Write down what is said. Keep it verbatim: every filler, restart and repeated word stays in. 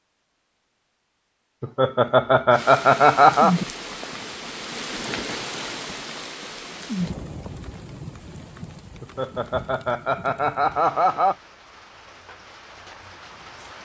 (no speech)